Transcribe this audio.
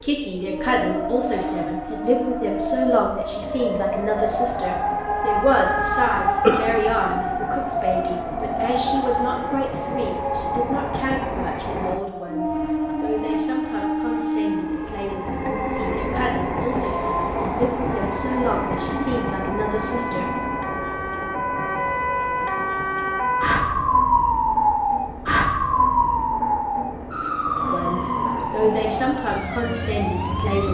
Kitty, their cousin, also 7, had lived with them so long that she seemed like another sister. There was, besides, Marianne, the cook's baby, but as she was not quite 3, she did not count for much with the older ones, though they sometimes condescended to play with her. Kitty, their cousin, also 7, had lived with them so long that she seemed like another sister. Though they sometimes condescended to play with